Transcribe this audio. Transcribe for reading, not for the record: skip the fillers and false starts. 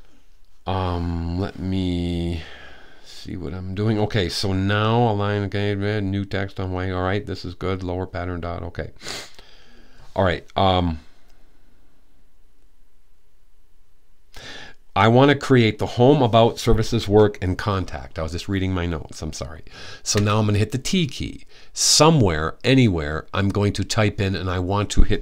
Let me see what I'm doing. Okay, so now align, okay, red, new text on white. All right, this is good. Lower pattern dot. Okay. All right. I want to create the home, about, services, work, and contact. I was just reading my notes. I'm sorry. So now I'm going to hit the T key. Somewhere, anywhere, I'm going to type in, and I want to hit